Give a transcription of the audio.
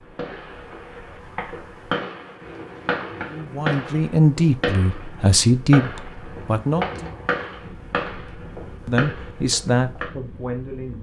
Widely and deeply as he did, but not. Then is that of Gwendolen